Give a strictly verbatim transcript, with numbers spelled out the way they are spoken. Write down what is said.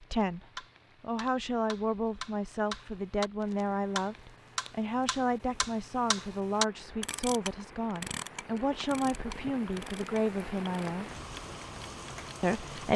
ten. Oh, how shall I warble myself for the dead one there I loved? And how shall I deck my song for the large sweet soul that has gone? And what shall my perfume be for the grave of him I love? And